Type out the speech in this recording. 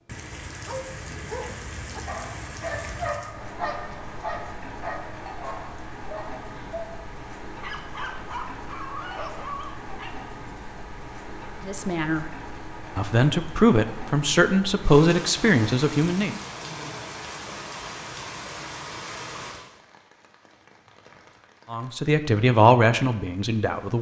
This manner. Enough then to prove it from certain supposed experiences of human nature. Belongs to the activity of all rational beings endowed with a